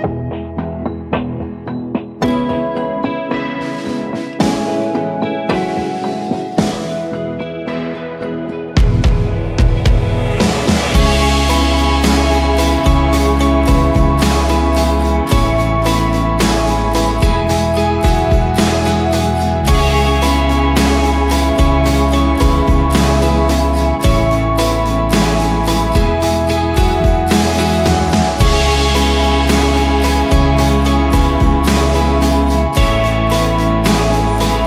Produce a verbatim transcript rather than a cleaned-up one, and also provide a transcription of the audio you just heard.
(no speech)